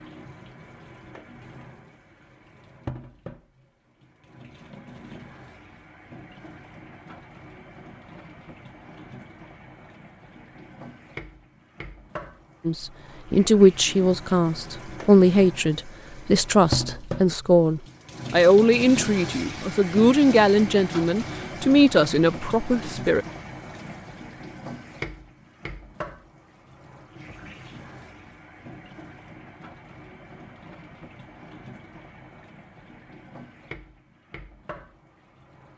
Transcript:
Into which he was cast only hatred, distrust, and scorn. I only entreat you, as a good and gallant gentleman, to meet us in a proper spirit.